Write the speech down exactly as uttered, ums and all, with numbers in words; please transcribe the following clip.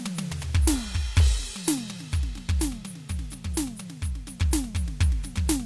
(no speech)